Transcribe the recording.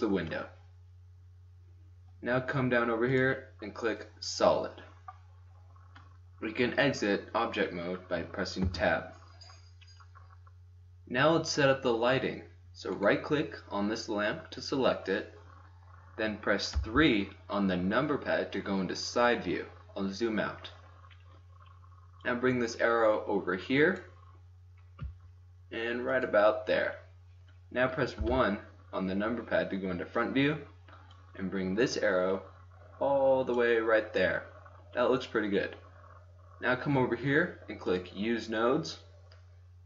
the window. Now come down over here and click solid. We can exit object mode by pressing tab. Now let's set up the lighting. So right click on this lamp to select it, then press 3 on the number pad to go into side view. I'll zoom out. Now bring this arrow over here and right about there. Now press 1 on the number pad to go into front view and bring this arrow all the way right there. That looks pretty good. Now come over here and click use nodes